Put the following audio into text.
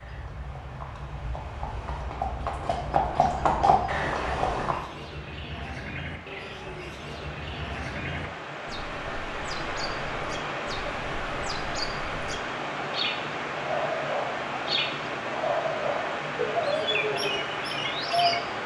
(no speech)